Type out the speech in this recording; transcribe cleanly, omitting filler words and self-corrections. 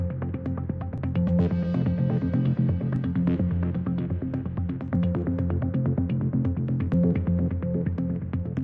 (no speech)